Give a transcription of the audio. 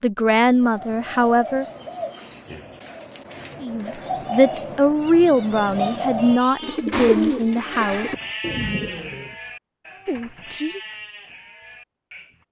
The grandmother, however, that a real brownie had not been in the house. Oh, gee.